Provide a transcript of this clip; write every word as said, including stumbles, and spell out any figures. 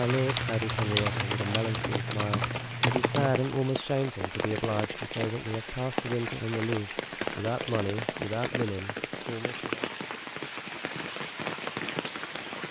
Lord Paddy Henrietta with a melancholy smile, as he sad and almost shameful to be obliged to say that we have passed the winter in the Louvre, without money, without linen, almost without